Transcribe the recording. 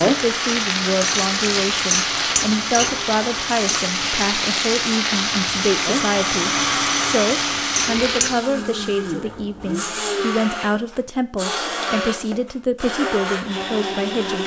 winter season was long duration, and he felt it rather tiresome to pass a whole evening in sedate society. So, under the cover of the shades of the evening, he went out of the temple and proceeded to the pretty building enclosed by hedges,